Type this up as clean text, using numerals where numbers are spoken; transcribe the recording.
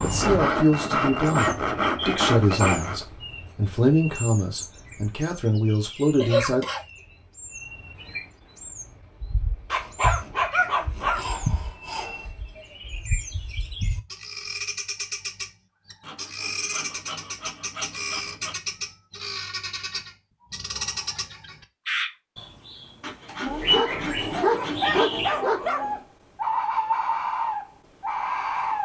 Let's see how it feels to be black. Dick shut his eyes, and flaming commas and Catherine wheels floated inside.